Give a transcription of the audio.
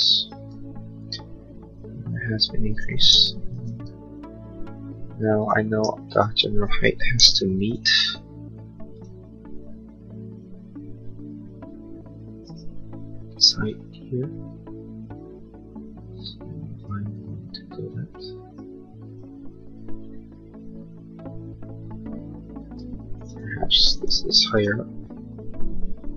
It has been increased. Now I know the general height has to meet. Side here. So I'm going to do that. Perhaps this is higher up.